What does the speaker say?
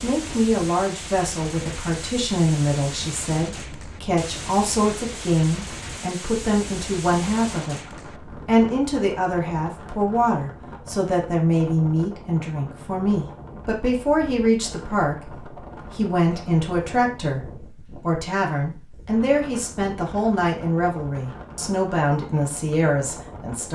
Make me a large vessel with a partition in the middle, she said. Catch all sorts of game and put them into one half of it, and into the other half pour water, so that there may be meat and drink for me. But before he reached the park, he went into a traktor, or tavern, and there he spent the whole night in revelry, snowbound in the Sierras and